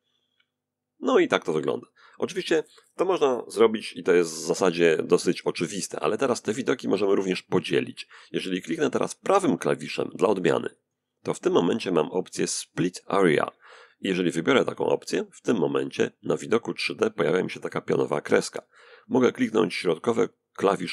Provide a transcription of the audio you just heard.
No i tak to wygląda. Oczywiście to można zrobić i to jest w zasadzie dosyć oczywiste, ale teraz te widoki możemy również podzielić. Jeżeli kliknę teraz prawym klawiszem dla odmiany, to w tym momencie mam opcję Split Area. Jeżeli wybiorę taką opcję, w tym momencie na widoku 3D pojawia mi się taka pionowa kreska. Mogę kliknąć środkowy klawisz